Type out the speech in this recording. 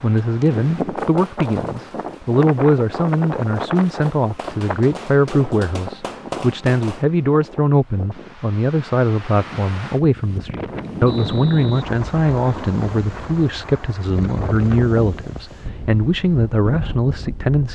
When this is given, the work begins. The little boys are summoned and are soon sent off to the great fireproof warehouse, which stands with heavy doors thrown open on the other side of the platform, away from the street. Doubtless wondering much and sighing often over the foolish skepticism of her near relatives, and wishing that the rationalistic tendency